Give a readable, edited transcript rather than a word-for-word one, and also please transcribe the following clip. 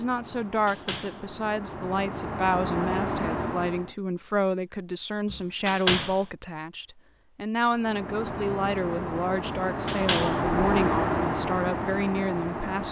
was not so dark but that besides the lights at bows and mastheads gliding to and fro, they could discern some shadowy bulk attached, and now and then a ghostly lighter with a large dark sail like a warning arm would start up very near them, passing